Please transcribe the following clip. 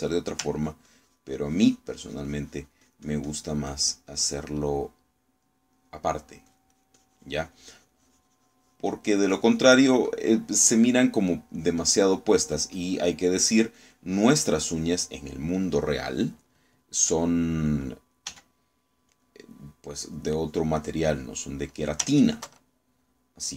de otra forma, pero a mí personalmente me gusta más hacerlo aparte, ¿ya? Porque de lo contrario se miran como demasiado opuestas, y hay que decir, nuestras uñas en el mundo real son pues de otro material, no son de queratina. Así